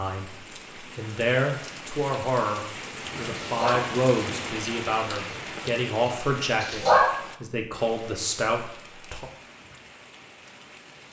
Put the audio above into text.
And there, to our horror, were the 5 rogues busy about her, getting off her jacket, as they called the stout